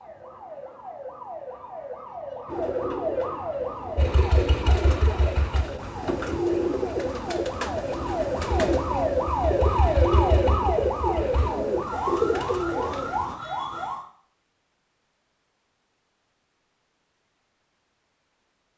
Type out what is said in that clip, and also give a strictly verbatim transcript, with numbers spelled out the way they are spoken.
(no speech)